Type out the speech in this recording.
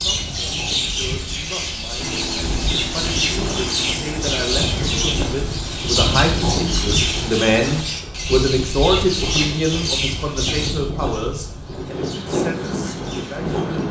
Something does not mind but chooses to take an electrical visit with a heightened interest in the man with an exalted opinion of his conversational powers and a quick sense of eventual